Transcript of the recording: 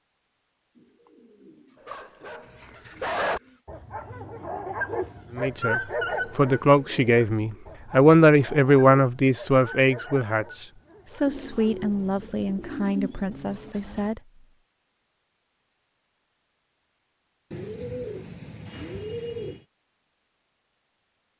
Nature for the cloak she gave me. I wonder if every one of these 12 eggs will hatch. So sweet and lovely and kind a princess, they said.